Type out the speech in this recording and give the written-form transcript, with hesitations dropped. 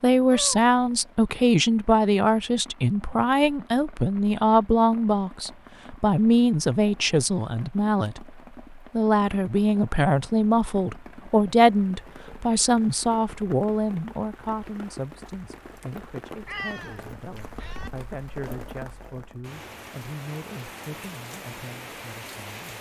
They were sounds occasioned by the artist in prying open the oblong box by means of a chisel and mallet, the latter being apparently muffled or deadened by some soft woolen or cotton substance in which its edges developed. I ventured a jest or two, and he made a stricken attempt at a song.